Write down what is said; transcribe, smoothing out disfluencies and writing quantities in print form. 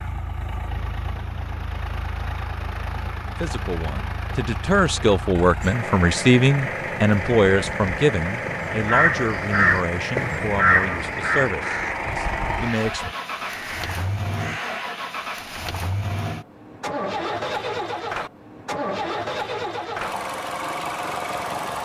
Physical one, to deter skillful workmen from receiving and employers from giving a larger remuneration for a more useful service. You may expect